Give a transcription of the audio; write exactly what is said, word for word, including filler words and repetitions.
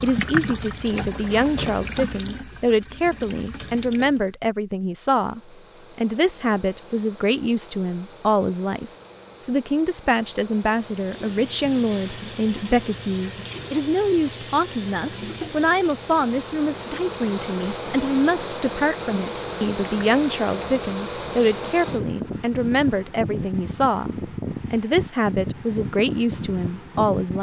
It is easy to see that the young Charles Dickens noted carefully and remembered everything he saw, and this habit was of great use to him all his life. So the king dispatched as ambassador a rich young lord named Becafigue. "It is no use talking thus. When I am a fawn this room is stifling to me, and I must depart from it." That the young Charles Dickens noted carefully and remembered everything he saw, and this habit was of great use to him all his life.